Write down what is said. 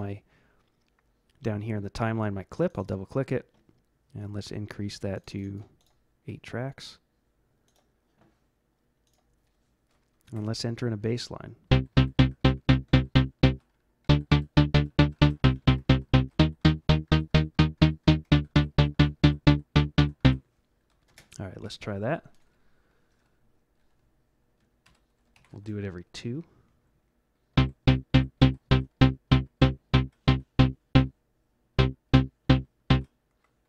down here in the timeline, my clip. I'll double click it, and let's increase that to 8 tracks. And let's enter in a bass line. All right, let's try that. We'll do it every 2.